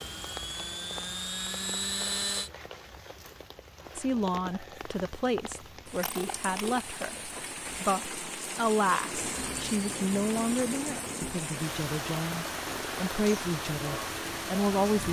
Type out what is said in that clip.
Lon to the place where he had left her. But, alas, she was no longer there. We think of each other, John, and pray for each other, and we'll always be